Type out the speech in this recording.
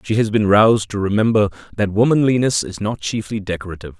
She has been roused to remember that womanliness is not chiefly decorative.